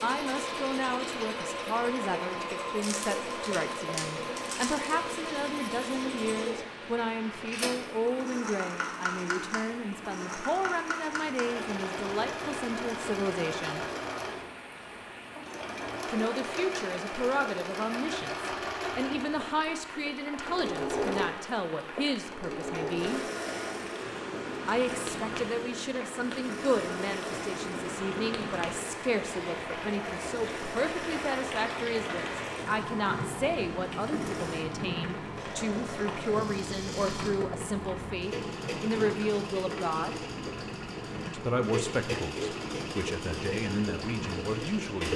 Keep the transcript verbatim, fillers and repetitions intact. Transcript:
I must go now to work as hard as ever to get things set to rights again. And perhaps in another dozen of years, when I am feeble, old, and gray, I may return and spend the whole remnant of my days in this delightful center of civilization. To know the future is a prerogative of omniscience, and even the highest created intelligence cannot tell what his purpose may be. I expected that we should have something good in manifestations this evening, but I scarcely looked for anything so perfectly satisfactory as this. I cannot say what other people may attain to through pure reason or through a simple faith in the revealed will of God. But I wore spectacles, which at that day and in that region were usually